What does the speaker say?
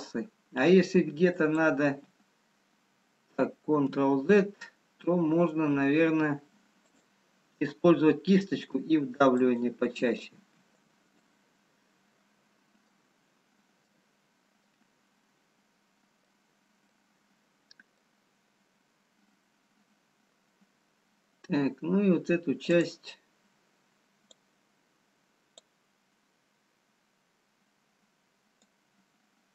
А если где-то надо так, Ctrl-Z, то можно, наверное, использовать кисточку и вдавливание почаще. Так, ну и вот эту часть